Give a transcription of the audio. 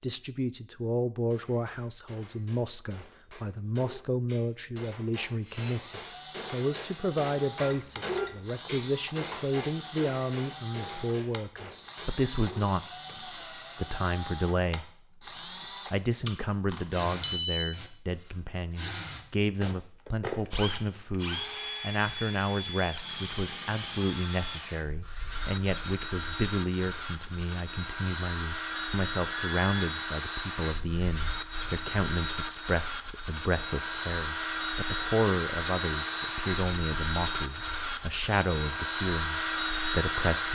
distributed to all bourgeois households in Moscow by the Moscow Military Revolutionary Committee, so as to provide a basis for the requisition of clothing for the army and the poor workers. But this was not the time for delay. I disencumbered the dogs of their dead companion, gave them a plentiful portion of food, and after an hour's rest, which was absolutely necessary, and yet which was bitterly irksome to me, I continued my route. I found myself surrounded by the people of the inn. Their countenance expressed a breathless terror, but the horror of others appeared only as a mockery, a shadow of the feelings that oppressed